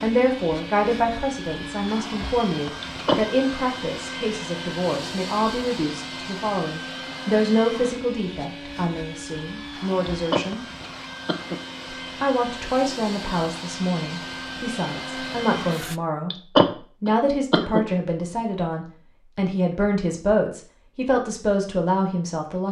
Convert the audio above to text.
and therefore, guided by precedents, I must inform you that in practice, cases of divorce may all be reduced to the following. There is no physical defect, I may assume, nor desertion. I walked twice round the palace this morning. Besides, I'm not going tomorrow. Now that his departure had been decided on, and he had burned his boats, he felt disposed to allow himself the luxury